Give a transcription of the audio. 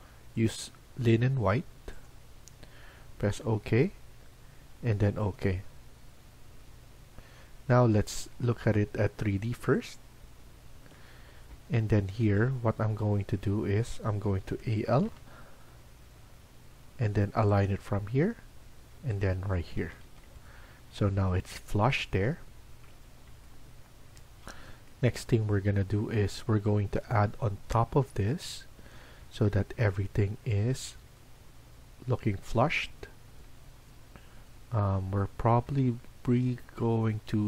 use linen white, press OK, and then OK. Now let's look at it at 3D first. And then here, what I'm going to do is I'm going to AL and then align it from here and then right here. So now it's flush there. Next thing we're gonna do is we're going to add on top of this so that everything is looking flushed. We're probably going to